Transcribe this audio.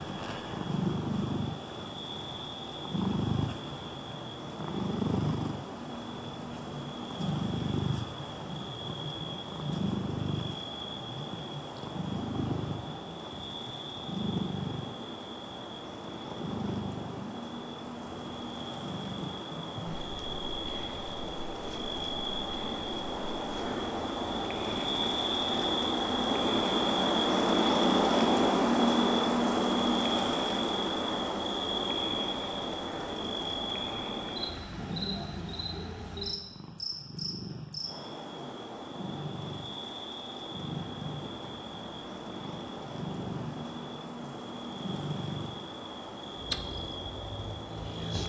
(no speech)